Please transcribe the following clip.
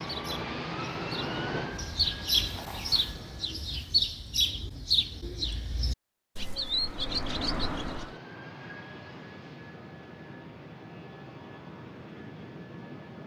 (no speech)